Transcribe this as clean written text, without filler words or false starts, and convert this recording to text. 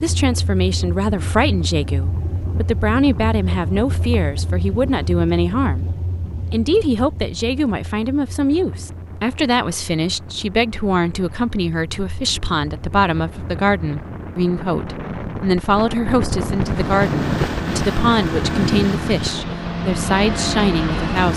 This transformation rather frightened Jegu, but the brownie bade him have no fears, for he would not do him any harm. Indeed, he hoped that Jegu might find him of some use. After that was finished, she begged Huarn to accompany her to a fish pond at the bottom of the garden, Green Coat, and then followed her hostess into the garden, to the pond which contained the fish, their sides shining with 1,000